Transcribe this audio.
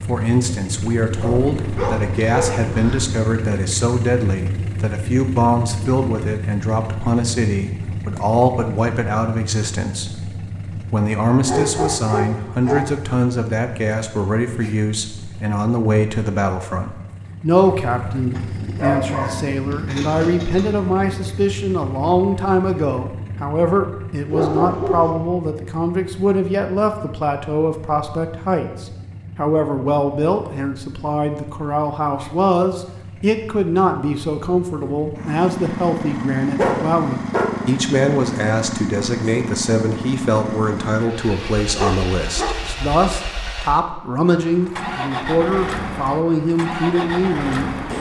For instance, we are told that a gas had been discovered that is so deadly that a few bombs filled with it and dropped upon a city would all but wipe it out of existence. When the armistice was signed, hundreds of tons of that gas were ready for use and on the way to the battlefront. No, Captain, answered the sailor, and I repented of my suspicion a long time ago. However, it was not probable that the convicts would have yet left the plateau of Prospect Heights. However well built and supplied the corral house was, it could not be so comfortable as the healthy granite dwelling. Each man was asked to designate the 7 he felt were entitled to a place on the list. Thus, Top rummaging, and the reporter following him prudently